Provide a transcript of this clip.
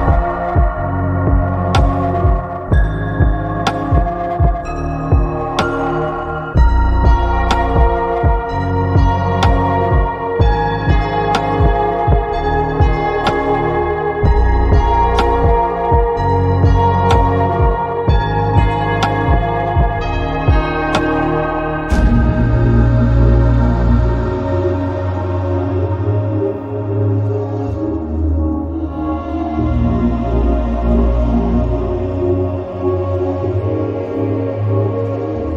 (no speech)